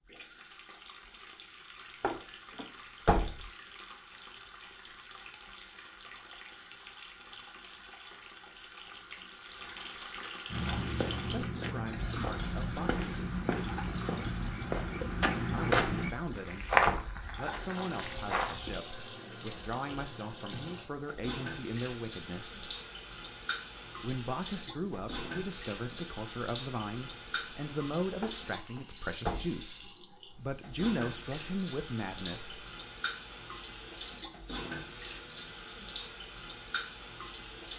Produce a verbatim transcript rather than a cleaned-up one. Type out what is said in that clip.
Let's describe part of bodies. I was confounded and said, "Let someone else pilot the ship," withdrawing myself from any further agency in their wickedness. When Bacchus grew up, he discovered the culture of the vine, and the mode of extracting its precious juice. But Juno struck him with madness.